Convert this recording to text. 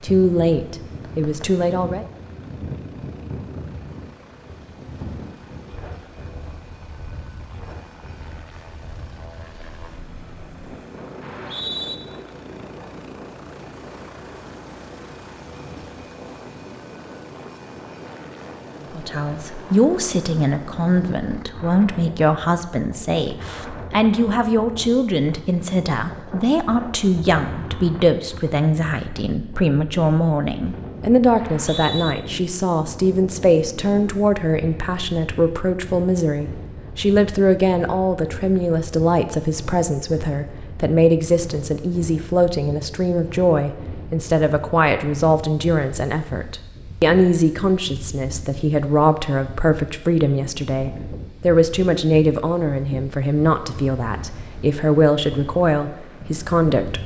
Too late. It was too late already. Towels. You're sitting in a convent won't make your husband safe. And you have your children to consider. They are too young to be dosed with anxiety and premature mourning. In the darkness of that night, she saw Stephen's face turn toward her in passionate, reproachful misery. She lived through again all the tremulous delights of his presence with her that made existence an easy floating in a stream of joy, instead of a quiet, resolved endurance and effort. The uneasy consciousness that he had robbed her of perfect freedom yesterday. There was too much native honor in him for him not to feel that, if her will should recoil, his conduct